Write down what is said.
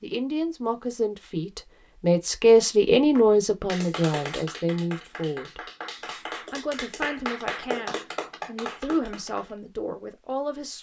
The Indians' moccasined feet made scarcely any noise upon the ground as they moved forward. "I'm going to find him if I can," and he threw himself on the door with all of his